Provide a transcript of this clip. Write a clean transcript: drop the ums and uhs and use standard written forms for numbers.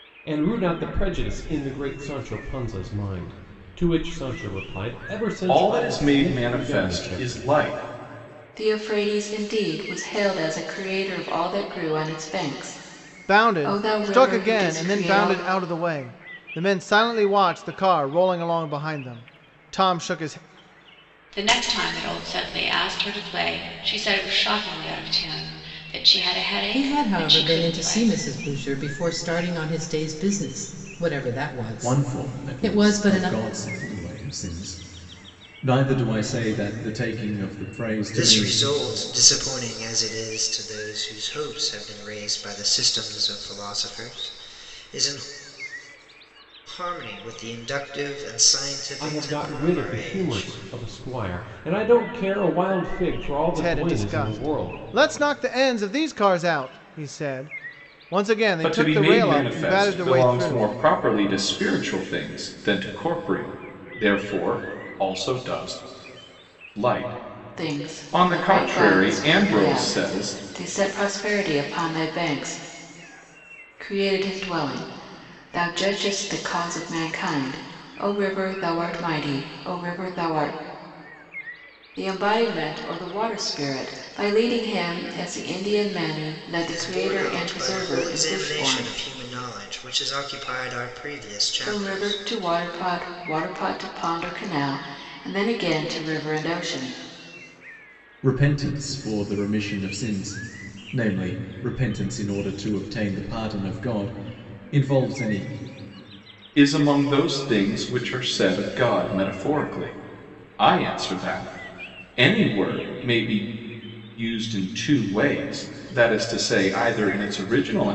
and root out the prejudice in the great Sancho Panza's mind. To which Sancho replied, ever since all that is made manifest is light. The Euphrates indeed was hailed as a creator of all that grew on its banks. Bounded, struck again, and then bounded out of the way. The men silently watched the car rolling along behind them. Tom shook his head. The next time that old Sedley asked her to play, she said it was shockingly out of tune, that she had a headache. He had, however, been in to see Mrs. Boucher before starting on his day's business, whatever that was. Wonderful. It was but enough. God sent away sins. Neither do I say that the taking of the phrase to this result, disappointing as it is to those whose hopes have been raised by the systems of philosophers, is in harmony with the inductive and scientific. I have gotten rid of the humors of a squire, and I don't care a wild fig for all the coins in the world. Let's knock the ends of these cars out, he said. Once again, they took the rail up and batted their way through. But to be made manifest belongs more properly to spiritual things than to corporeal. Therefore, also does light. Things. On the contrary, Ambrose says, they set prosperity upon thy banks, created his dwelling. Thou judgest the cause of mankind. O river, thou art mighty. O river, thou art the embodiment or the water spirit, by leading him as the Indian Manu led the creator and preserver in examination of human knowledge, which has occupied our previous chapters. From river to waterpot to pond or canal, and then again to river and ocean. Repentance for the remission of sins, namely, repentance in order to obtain the pardon of God, involves any, is among those things which are said of God metaphorically. I answer that any word may be used in two ways, that is to say, either in its original